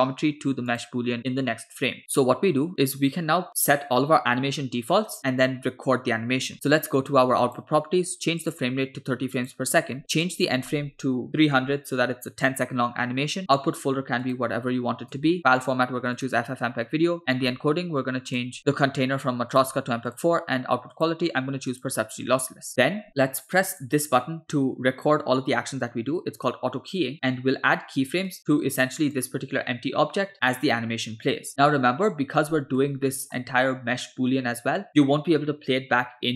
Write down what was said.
geometry to the mesh boolean in the next frame. So what we do is we can now set all of our animation defaults and then record the animation. So let's go to our output properties, change the frame rate to 30 frames per second, change the end frame to 300 so that it's a 10-second long animation. Output folder can be whatever you want it to be. File format, we're going to choose FFmpeg video, and the encoding, we're going to change the container from Matroska to MPEG-4, and output quality, I'm going to choose perceptually lossless. Then let's press this button to record all of the actions that we do. It's called auto keying, and we'll add keyframes to essentially this particular empty object as the animation plays. Now remember, because we're doing this entire mesh boolean as well, you won't be able to play it back in